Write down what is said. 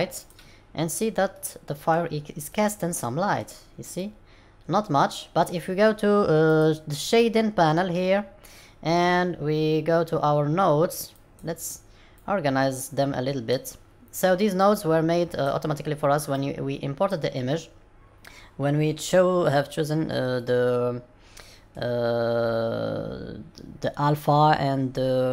and see that the fire is casting some light. You see, not much, but if we go to the shading panel here and we go to our nodes, let's organize them a little bit. So these nodes were made automatically for us when we imported the image. When we have chosen the alpha and the